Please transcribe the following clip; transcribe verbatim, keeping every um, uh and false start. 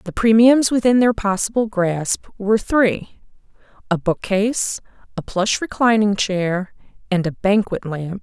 The premiums within their possible grasp were three: a bookcase, a plush reclining chair, and a banquet lamp,